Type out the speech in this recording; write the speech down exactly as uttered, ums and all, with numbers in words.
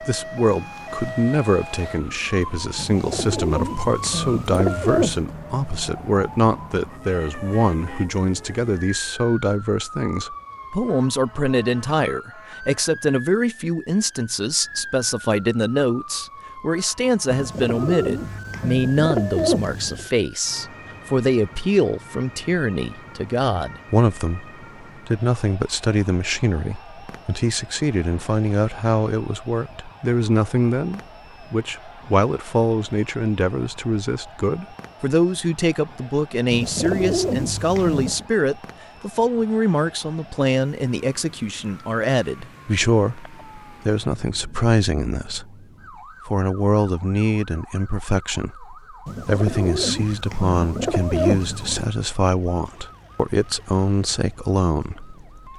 This world could never have taken shape as a single system out of parts so diverse and opposite were it not that there is one who joins together these so diverse things. Poems are printed entire, except in a very few instances specified in the notes, where a stanza has been omitted. May none those marks efface, for they appeal from tyranny to God. One of them did nothing but study the machinery, and he succeeded in finding out how it was worked. There is nothing, then, which, while it follows nature, endeavors to resist good? For those who take up the book in a serious and scholarly spirit, the following remarks on the plan and the execution are added. Be sure, there is nothing surprising in this, for in a world of need and imperfection, everything is seized upon which can be used to satisfy want, for its own sake alone,